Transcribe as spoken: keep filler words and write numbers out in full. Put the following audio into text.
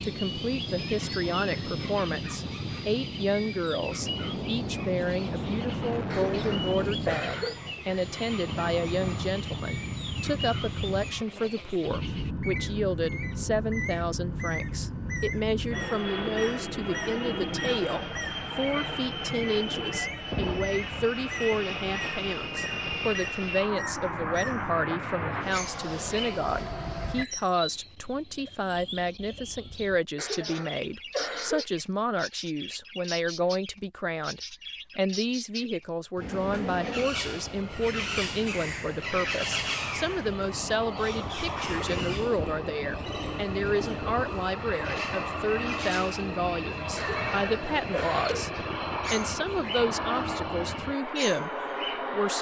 To complete the histrionic performance, eight young girls, each bearing a beautiful gold-embroidered bag and attended by a young gentleman, took up a collection for the poor, which yielded seven thousand francs. It measured from the nose to the end of the tail four feet ten inches and weighed thirty-four and a half pounds. For the conveyance of the wedding party from the house to the synagogue, he caused twenty-five magnificent carriages to be made, such as monarchs use when they are going to be crowned, and these vehicles were drawn by horses imported from England for the purpose. Some of the most celebrated pictures in the world are there, and there is an art library of thirty thousand volumes by the patent laws, and some of those obstacles through him were